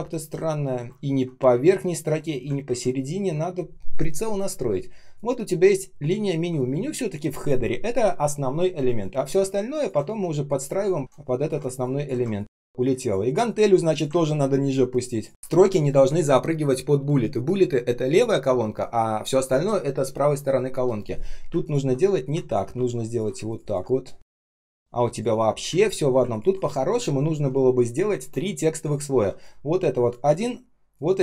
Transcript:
как-то странно. И не по верхней строке, и не посередине. Надо прицел настроить. Вот у тебя есть линия меню. Меню все-таки в хедере. Это основной элемент. А все остальное потом мы уже подстраиваем под этот основной элемент. Улетело. И гантелю, значит, тоже надо ниже опустить. Строки не должны запрыгивать под буллеты. Буллеты это левая колонка, а все остальное это с правой стороны колонки. Тут нужно делать не так. Нужно сделать вот так вот. А у тебя вообще все в одном. Тут по-хорошему нужно было бы сделать 3 текстовых слоя. Вот это вот один. Вот